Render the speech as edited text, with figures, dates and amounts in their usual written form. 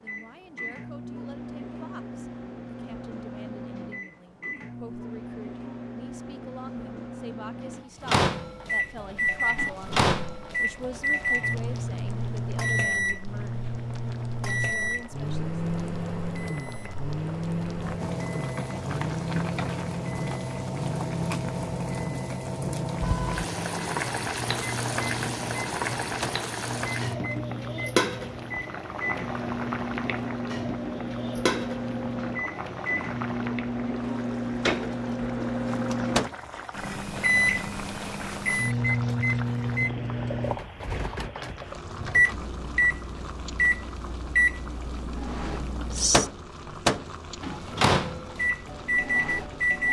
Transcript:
Then why in Jericho do you let him take the box? The captain demanded indignantly. Quoth the recruit, "Me speak along him. Say Bacchus, he stop. That fella, he cross along him," which was the recruit's way of saying that the other man would murder him. The Australian specialist.